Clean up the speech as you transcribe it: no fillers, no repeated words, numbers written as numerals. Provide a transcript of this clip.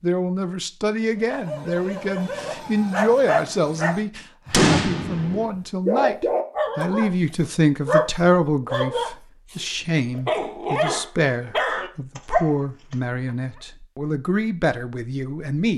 There we'll never study again. There we can enjoy ourselves and be happy from morn till night. I leave you to think of the terrible grief, the shame, the despair of the poor marionette. Will agree better with you and me.